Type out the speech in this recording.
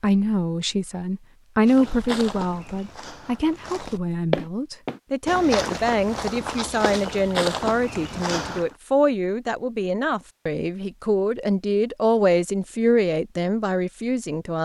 I know, she said. I know perfectly well, but I can't help the way I'm built. They tell me at the bank that if you sign a general authority to me to do it for you, that will be enough. He could and did always infuriate them by refusing to